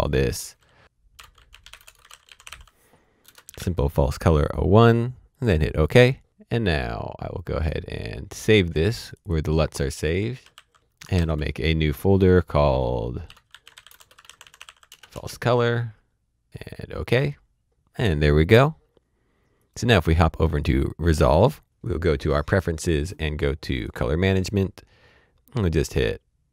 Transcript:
this. Simple false color 01, and then hit OK. And now I will go ahead and save this where the LUTs are saved. And I'll make a new folder called false color and OK. And there we go. So now if we hop over into Resolve, we'll go to our preferences and go to color management. And we'll just hit